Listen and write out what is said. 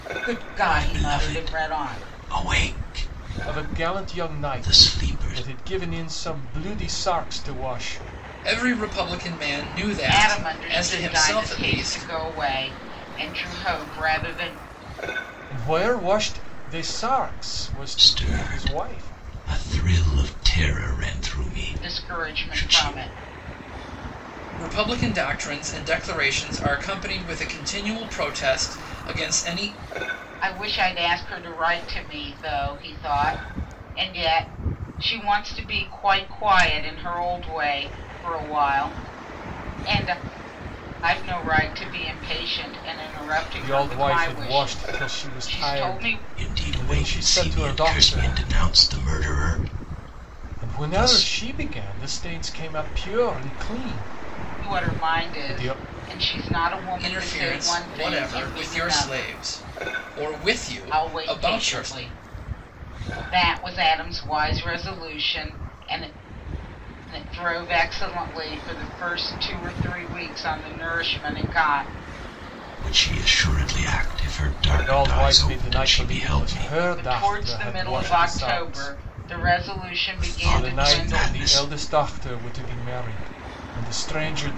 Good God, he nodded him right on. Awake! Of a gallant young knight the sleepers that had given in some bloody sarks to wash. Every Republican man knew that, Adam as to himself at least, to go away and to hope rather than... And where washed the sarks was his wife. A thrill of terror ran through me. Discouragement from it. Republican doctrines and declarations are accompanied with a continual protest against any... I wish I'd asked her to write to me, though, he thought. And yet, she wants to be quite quiet in her old way for a while. And I've no right to be impatient and interrupting her with my wishes. The old wife had washed till she was tired. Told me... Indeed, when she said to her doctor and denounced the murderer. And whenever she began, the stains came out pure and clean. What her mind is, and she's not a woman interference, to say one thing whatever, with your slaves, or with you, about patiently. That was Adam's wise resolution, and it drove excellently for the first 2 or 3 weeks on the nourishment it got. Would she assuredly act if her dark eyes opened and she beheld me? But towards the middle of October, the resolution began to dwindle. The eldest daughter were to be married, and the stranger